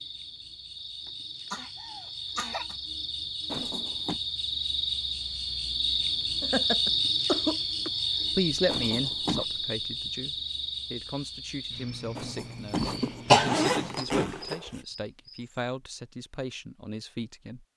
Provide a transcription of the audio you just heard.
Please let me in, supplicated the Jew. He had constituted himself a sick nurse. He considered his reputation at stake if he failed to set his patient on his feet again.